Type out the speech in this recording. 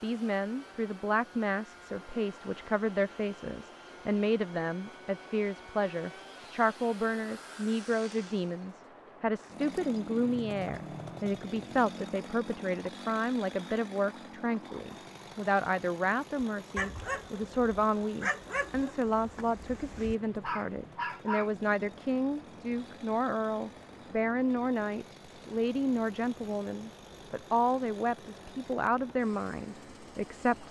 These men threw the black masks of paste which covered their faces, and made of them, at fear's pleasure, charcoal burners, negroes, or demons, had a stupid and gloomy air, and it could be felt that they perpetrated a crime like a bit of work tranquilly, without either wrath or mercy, with a sort of ennui. And Sir Launcelot took his leave and departed, and there was neither king, duke, nor earl, baron nor knight, lady nor gentlewoman, but all they wept as people out of their mind, except